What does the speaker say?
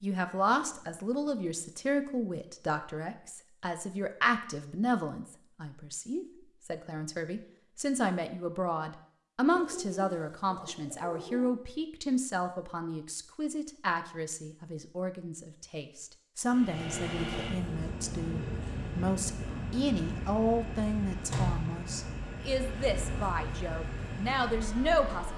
You have lost as little of your satirical wit, Dr. X, as of your active benevolence, I perceive, said Clarence Hervey, since I met you abroad. Amongst his other accomplishments, our hero piqued himself upon the exquisite accuracy of his organs of taste. Some days they make the inmates do most any old thing that's harmless. Is this by Jove? Now there's no possibility